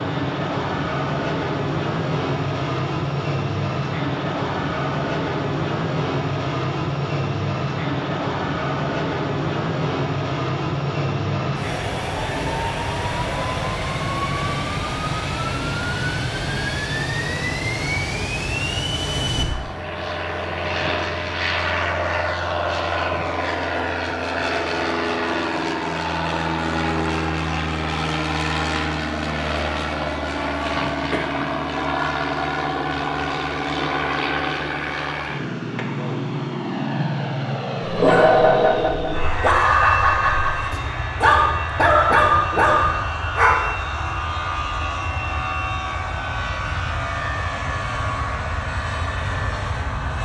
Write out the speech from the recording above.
(no speech)